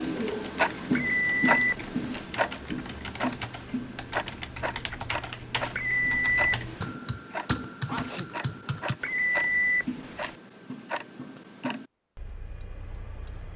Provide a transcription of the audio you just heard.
(no speech)